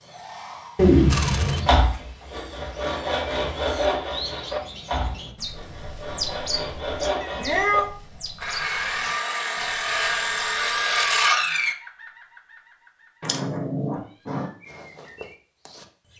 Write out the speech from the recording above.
(no speech)